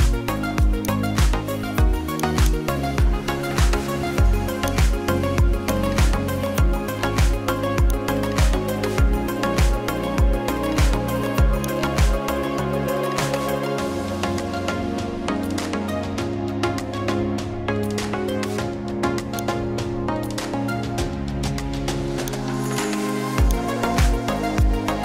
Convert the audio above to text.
(no speech)